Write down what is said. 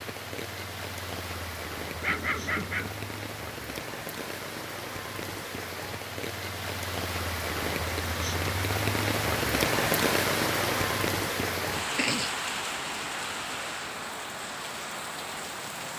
(no speech)